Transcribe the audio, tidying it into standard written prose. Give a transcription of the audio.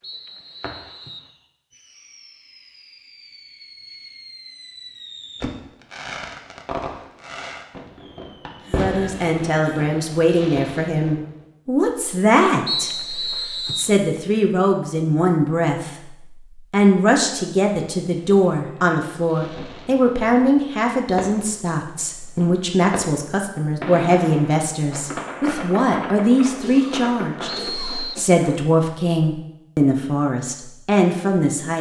Letters and telegrams waiting there for him. "What's that?" said the three rogues in one breath, and rushed together to the door on the floor. They were pounding 6 stocks, in which Maxwell's customers were heavy investors. "With what are these 3 charged?" said the Dwarf King. "In the forest, and from this height